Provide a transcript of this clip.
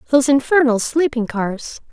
Those infernal sleeping cars.